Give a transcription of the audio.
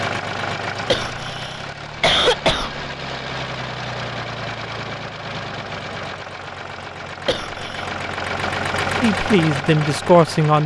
Please, them discoursing on